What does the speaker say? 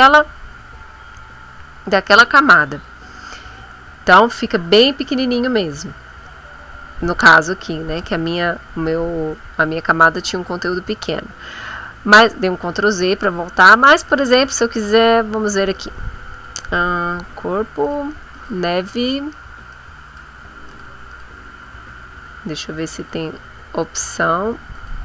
daquela camada. Então fica bem pequenininho mesmo. No caso aqui, né, que a minha camada tinha um conteúdo pequeno. Mas dei um Ctrl Z para voltar. Mas, por exemplo, se eu quiser, vamos ver aqui. Corpo, neve. Deixa eu ver se tem opção.